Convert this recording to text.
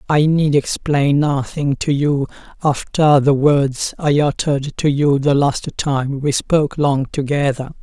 I need explain nothing to you after the words I uttered to you the last time we spoke long together.